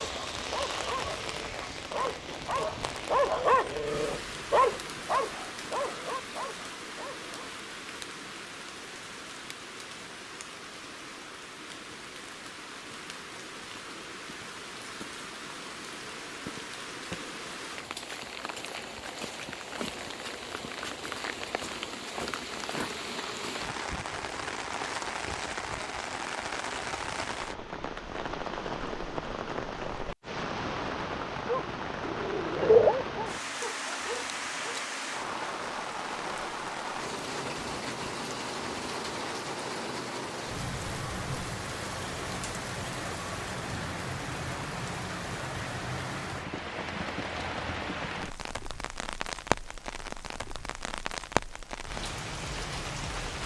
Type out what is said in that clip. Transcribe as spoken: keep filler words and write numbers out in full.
(no speech)